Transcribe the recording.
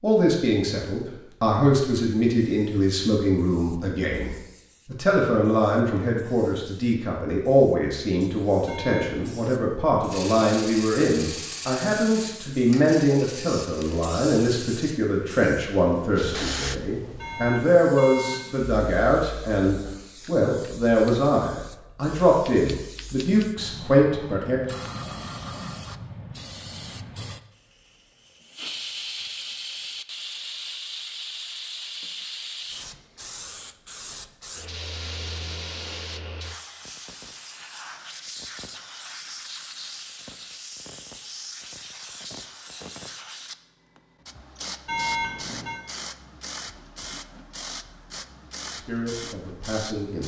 All this being settled, our host was admitted into his smoking room again. The telephone line from headquarters to D Company always seemed to want attention, whatever part of the line we were in. I happened to be mending a telephone line in this particular trench one thirsty day, and there was the dugout, and, well, there was I. I dropped in. The Duke's quaint but hip. Spirit of the passing instant.